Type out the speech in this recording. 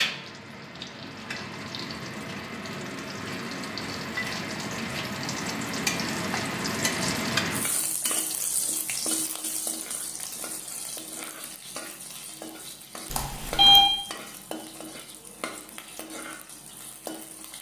(no speech)